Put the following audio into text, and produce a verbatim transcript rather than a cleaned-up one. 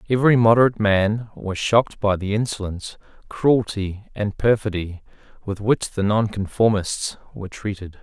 Every moderate man was shocked by the insolence, cruelty, and perfidy with which the nonconformists were treated.